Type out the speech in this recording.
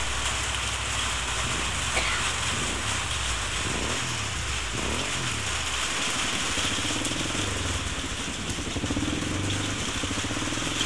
(no speech)